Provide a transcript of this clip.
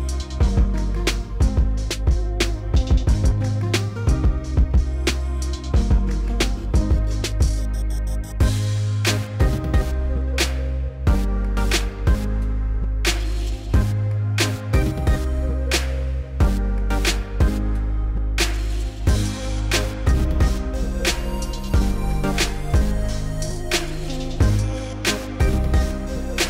(no speech)